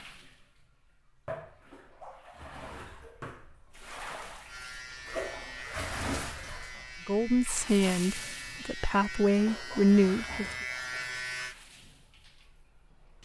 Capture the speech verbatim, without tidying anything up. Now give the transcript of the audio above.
Golden sand, the pathway renewed.